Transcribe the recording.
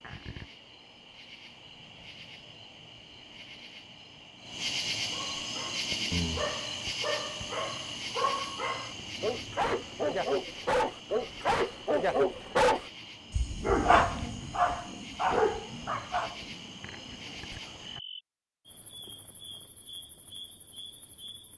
(no speech)